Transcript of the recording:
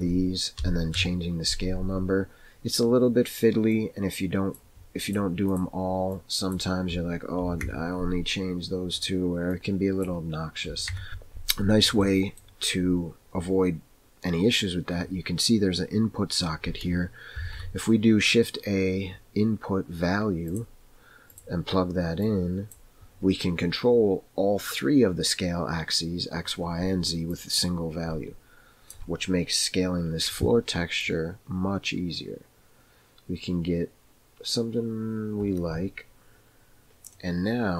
these and then changing the scale number. It's a little bit fiddly, and if you don't do them all, sometimes you're like, oh, I only changed those two, or it can be a little obnoxious. A nice way to avoid any issues with that, you can see there's an input socket here. If we do Shift A input value and plug that in, we can control all three of the scale axes, X, Y, and Z, with a single value, which makes scaling this floor texture much easier. We can get something we like, and now